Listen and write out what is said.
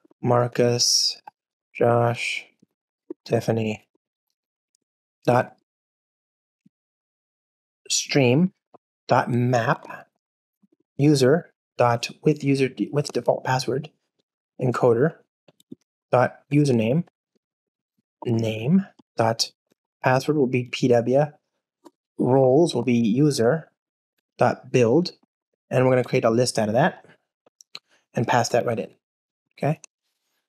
Marcus, Josh, Tiffany, .stream.map user.with default password encoder.username name.password will be PW, roles will be user.build, and we're going to create a list out of that and pass that right in. Okay.